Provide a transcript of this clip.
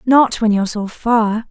Not when you're so far.